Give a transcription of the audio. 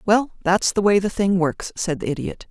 "Well, that's the way the thing works," said the idiot.